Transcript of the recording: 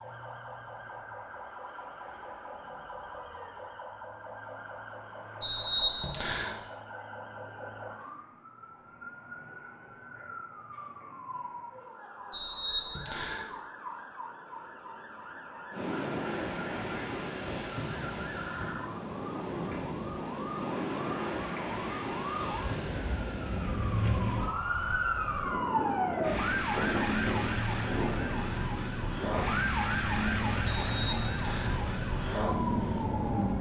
(no speech)